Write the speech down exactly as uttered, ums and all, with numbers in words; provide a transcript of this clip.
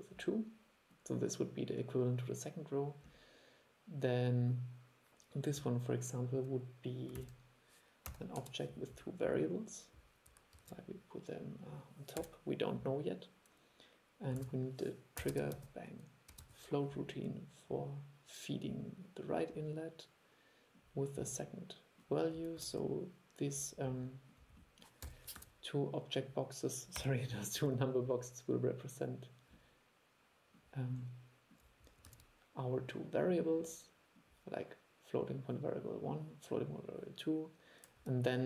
for two. So this would be the equivalent to the second row. Then this one, for example, would be an object with two variables. Like we put them uh, on top, we don't know yet. And we need the trigger bang float routine for feeding the right inlet with the second value. So these um, two object boxes, sorry, those two number boxes will represent um, our two variables, like floating point variable one, floating point variable two, and then